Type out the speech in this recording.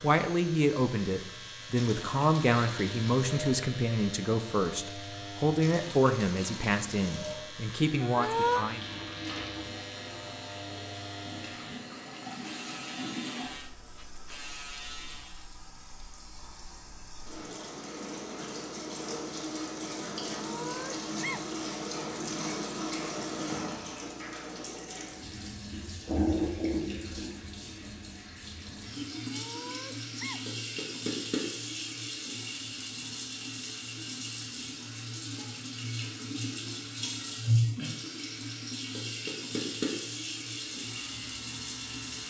Quietly he opened it, then with calm gallantry he motioned to his companion to go first, holding it for him as he passed in, and keeping watch with eye.